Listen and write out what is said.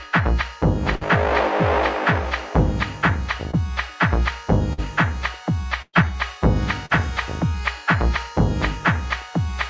(no speech)